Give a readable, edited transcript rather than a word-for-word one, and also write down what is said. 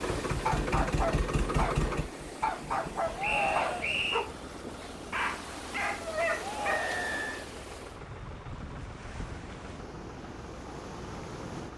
(no speech)